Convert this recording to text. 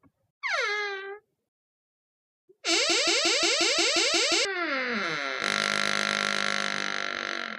(no speech)